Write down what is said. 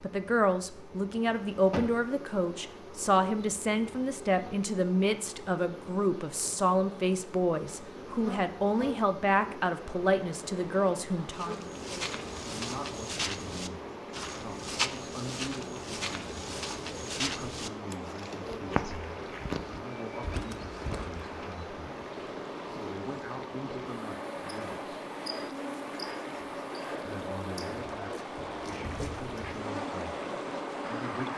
But the girls, looking out of the open door of the coach, saw him descend from the step into the midst of a group of solemn-faced boys who had only held back out of politeness to the girls whom taught.